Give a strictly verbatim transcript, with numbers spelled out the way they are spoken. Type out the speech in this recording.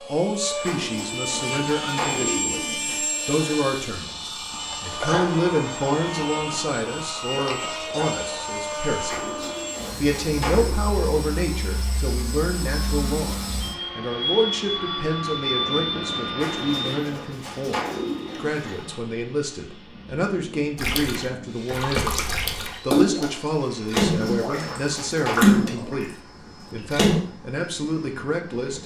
All species must surrender unconditionally. Those are our terms. They come and live in horns alongside us or on us as parasites. We attain no power over nature till we learn natural laws, and our lordship depends on the adroitness with which we learn and conform. Graduates when they enlisted, and others gained degrees after the war ended. The list which follows is, however, necessarily incomplete. In fact, an absolutely correct list